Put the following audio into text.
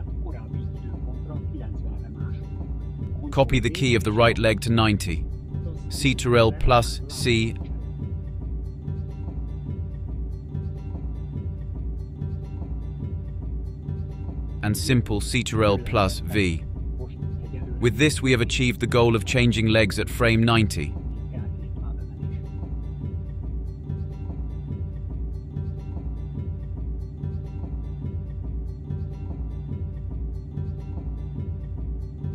Copy the key of the right leg to 90. Ctrl plus C. And simple Ctrl plus V. With this we have achieved the goal of changing legs at frame 90.